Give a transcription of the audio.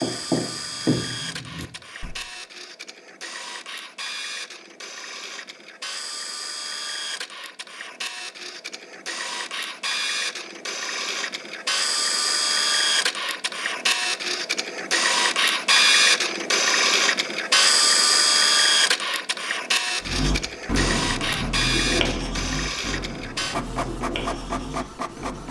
(no speech)